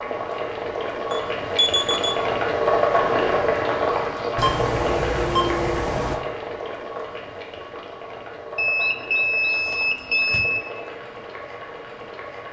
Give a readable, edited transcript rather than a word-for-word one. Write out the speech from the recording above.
(no speech)